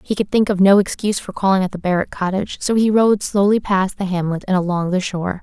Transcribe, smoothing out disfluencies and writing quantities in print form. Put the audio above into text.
He could think of no excuse for calling at the Barrett cottage, so he rowed slowly past the hamlet and along the shore.